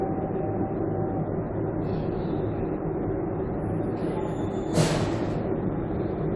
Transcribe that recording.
(no speech)